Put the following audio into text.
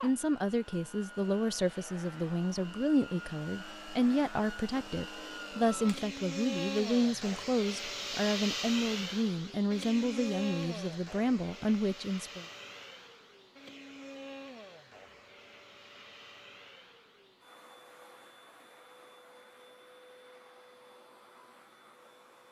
In some other cases, the lower surfaces of the wings are brilliantly colored and yet are protective. Thus, in Thecla rubi, the wings, when closed, are of an emerald green and resemble the young leaves of the bramble on which in spring.